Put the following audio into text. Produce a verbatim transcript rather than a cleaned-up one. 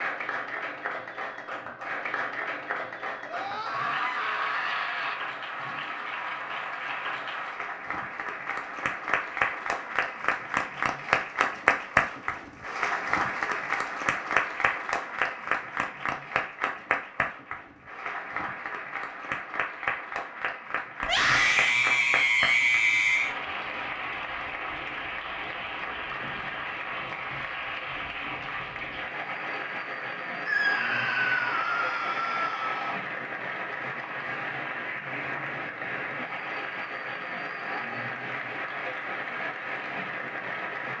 (no speech)